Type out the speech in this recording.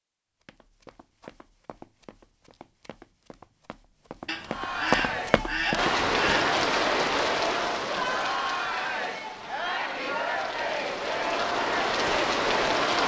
(no speech)